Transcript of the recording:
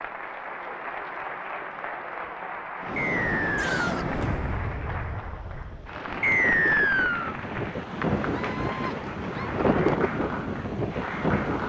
(no speech)